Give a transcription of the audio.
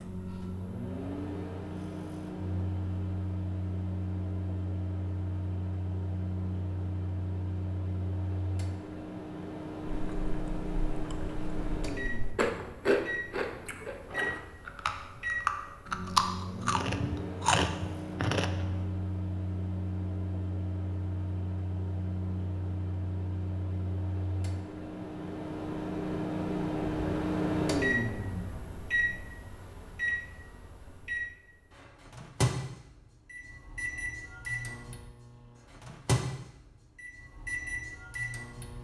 (no speech)